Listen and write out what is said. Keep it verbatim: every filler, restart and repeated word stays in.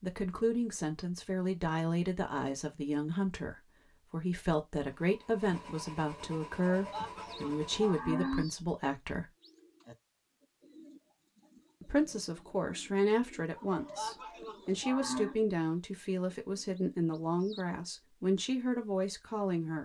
The concluding sentence fairly dilated the eyes of the young hunter, for he felt that a great event was about to occur in which he would be the principal actor. The princess, of course, ran after it at once, and she was stooping down to feel if it was hidden in the long grass when she heard a voice calling her.